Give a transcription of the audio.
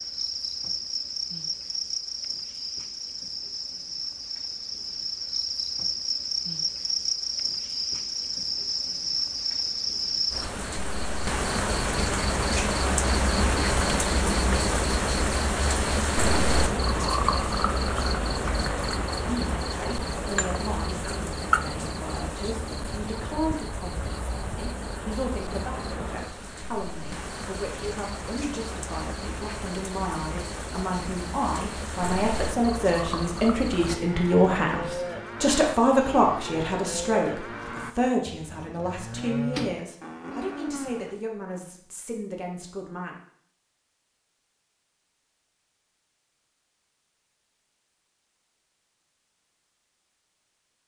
And exertions introduced into your house. Just at 5 o'clock she had had a stroke, the third she has had in the last 2 years. I don't mean to say that the young man has sinned against good man.